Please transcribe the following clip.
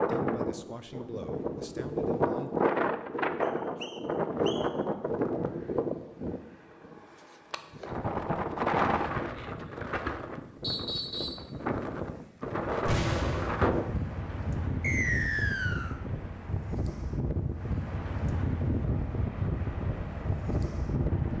done by the swashing blow, astounded and blinded.